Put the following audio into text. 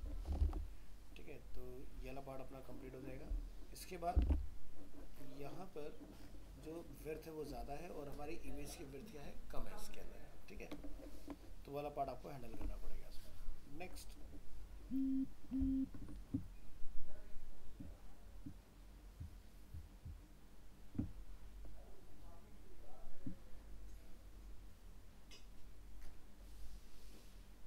ठीक है। तो ये वाला पार्ट अपना कंप्लीट हो जाएगा। इसके बाद यहाँ पर जो विड्थ है वो ज़्यादा है और हमारी इमेज की विड्थ क्या है, कम है इसके अंदर, ठीक है। तो वाला पार्ट आपको हैंडल करना पड़ेगा इसमें। नेक्स्ट